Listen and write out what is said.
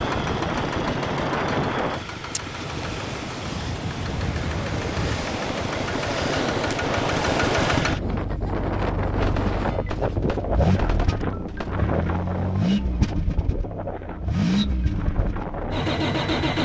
(no speech)